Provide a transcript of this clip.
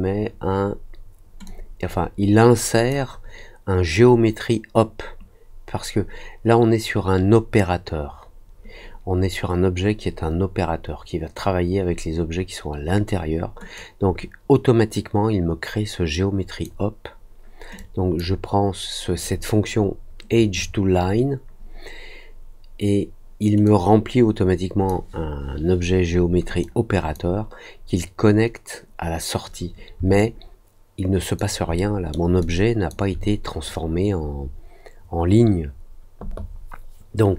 Mais il insère un géométrie op, parce que là on est sur un opérateur. On est sur un objet qui est un opérateur, qui va travailler avec les objets qui sont à l'intérieur. Donc automatiquement il me crée ce géométrie op. Donc je prends cette fonction age2line et il me remplit automatiquement un objet géométrie opérateur qu'il connecte à la sortie. Mais il ne se passe rien là, mon objet n'a pas été transformé en ligne. Donc